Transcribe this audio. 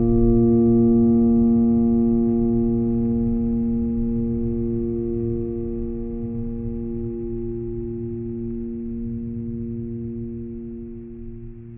(no speech)